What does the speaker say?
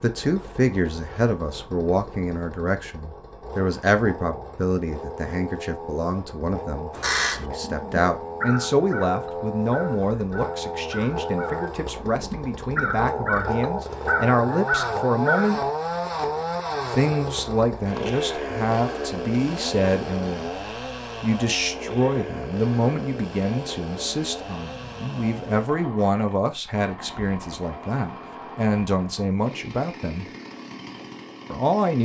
The two figures ahead of us were walking in our direction. There was every probability that the handkerchief belonged to one of them, so we stepped out. And so we left, with no more than looks exchanged and fingertips resting between the back of our hands and our lips for a moment. Things like that just have to be said, and you destroy them the moment you begin to insist on them. We've every one of us had experiences like that, and don't say much about them. For all I knew,